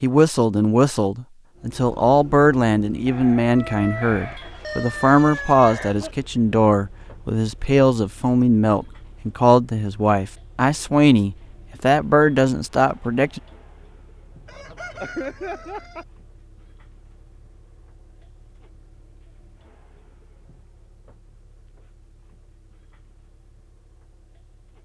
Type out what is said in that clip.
He whistled and whistled, until all birdland and even mankind heard, for the farmer paused at his kitchen door with his pails of foaming milk, and called to his wife, "I swaney, if that bird doesn't stop predicting..."